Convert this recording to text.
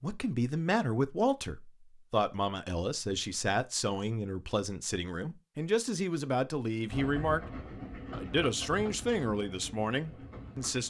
What can be the matter with Walter? Thought Mama Ellis as she sat sewing in her pleasant sitting room. And just as he was about to leave, he remarked, I did a strange thing early this morning. And Sister